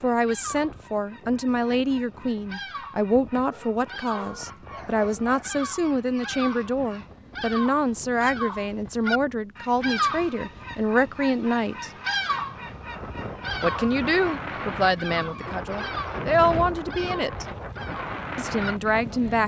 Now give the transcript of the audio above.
For I was sent for unto my lady your queen, I wot not for what cause, but I was not so soon within the chamber door, but anon Sir Agravaine and Sir Mordred called me traitor and recreant knight." "What can you do?" replied the man with the cudgel. "They all wanted to be in it." They seized him and dragged him back